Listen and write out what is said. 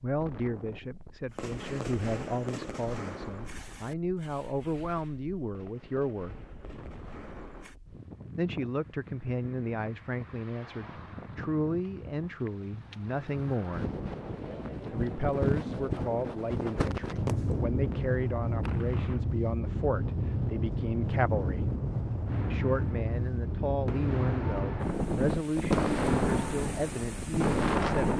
"Well, dear Bishop," said Felicia, who had always called him so, "I knew how overwhelmed you were with your work." Then she looked her companion in the eyes frankly and answered, "Truly and truly, nothing more." The repellers were called light infantry, but when they carried on operations beyond the fort, they became cavalry. The short man and the tall, lean one, though resolution and anger still evident even in the